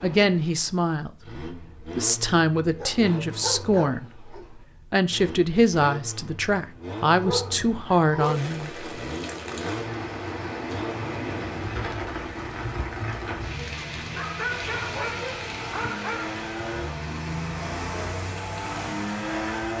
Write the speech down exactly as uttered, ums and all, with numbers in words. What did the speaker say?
Again he smiled, this time with a tinge of scorn, and shifted his eyes to the track. I was too hard on him.